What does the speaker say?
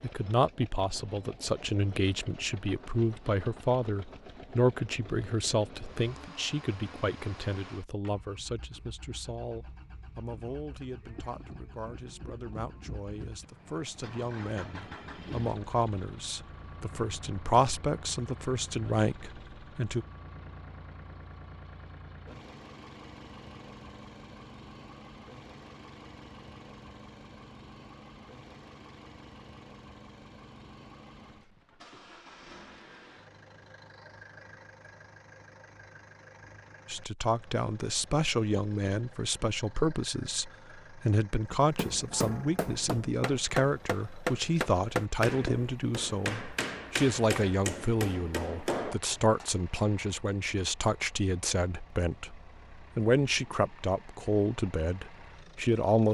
It could not be possible that such an engagement should be approved by her father, nor could she bring herself to think that she could be quite contented with a lover such as Mr. Saul. From of old he had been taught to regard his brother Mountjoy as the first of young men among commoners, the first in prospects and the first in rank, and to talk down this special young man for special purposes, and had been conscious of some weakness in the other's character which he thought entitled him to do so. She is like a young filly, you know, that starts and plunges when she is touched, he had said, bent. And when she crept up cold to bed, she had almost